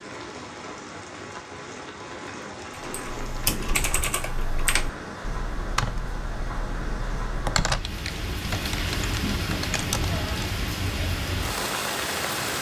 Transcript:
(no speech)